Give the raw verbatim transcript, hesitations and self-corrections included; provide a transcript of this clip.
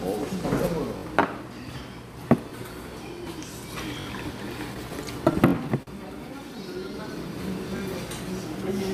(no speech)